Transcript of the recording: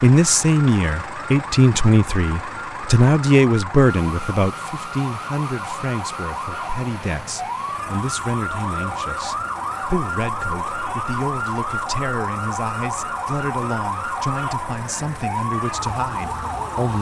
In this same year, 1823, Thénardier was burdened with about 1,500 francs worth of petty debts, and this rendered him anxious. Poor Redcoat, with the old look of terror in his eyes, fluttered along, trying to find something under which to hide. Only